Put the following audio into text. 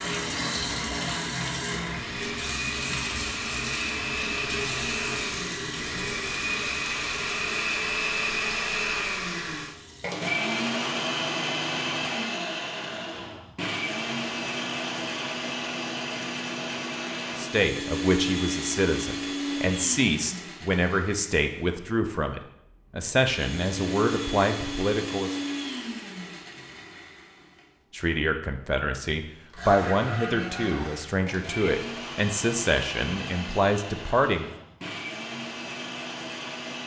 State of which he was a citizen, and ceased whenever his state withdrew from it. Accession as a word applied to political treaty or confederacy by one hitherto a stranger to it, and secession implies departing